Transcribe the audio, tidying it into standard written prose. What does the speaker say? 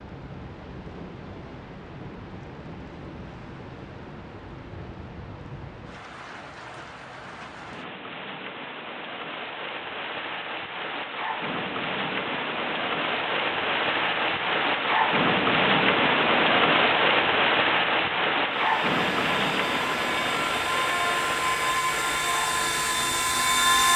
(no speech)